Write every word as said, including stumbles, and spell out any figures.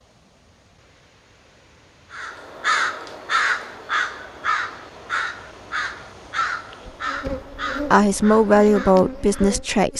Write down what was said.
are his most valuable business traits.